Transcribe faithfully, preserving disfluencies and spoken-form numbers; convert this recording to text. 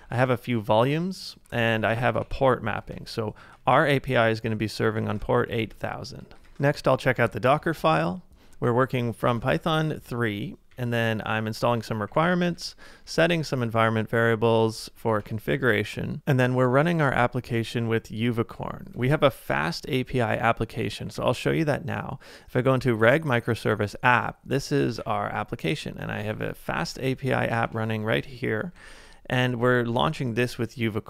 I have a few volumes, and I have a port mapping. So our A P I is going to be serving on port eight thousand. Next, I'll check out the Docker file. We're working from Python three, and then I'm installing some requirements, setting some environment variables for configuration, and then we're running our application with Uvicorn. We have a fast A P I application, so I'll show you that now. If I go into Reg Microservice App, this is our application, and I have a fast A P I app running right here. And we're launching this with Uvicorn.